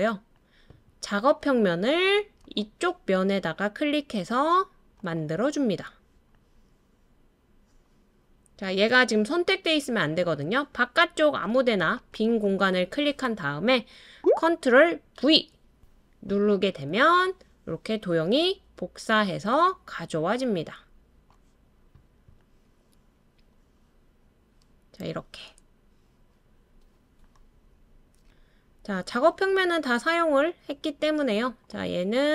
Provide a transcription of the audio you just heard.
작업평면을 이쪽 면에다가 클릭해서 만들어줍니다. 자, 얘가 지금 선택되어 있으면 안 되거든요. 바깥쪽 아무데나 빈 공간을 클릭한 다음에 컨트롤 V 누르게 되면 이렇게 도형이 복사해서 가져와집니다. 자, 이렇게. 자, 작업평면은 다 사용을 했기 때문에요. 자, 얘는